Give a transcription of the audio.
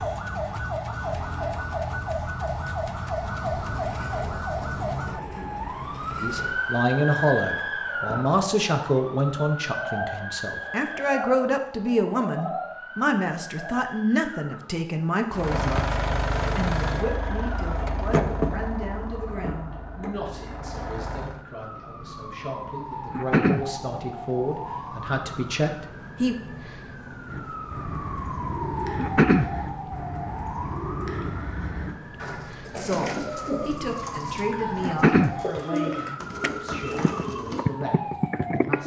lying in a hollow, while Master Shackle went on chuckling to himself. After I growed up to be a woman, my master thought nothing of taking my clothes off, and would whip me till the blood would run down to the ground. Not it, Sir Wisdom, cried the other so sharply that the grey horse started forward and had to be checked. So he took and traded me off for a wagon. Sure, it was the wreck.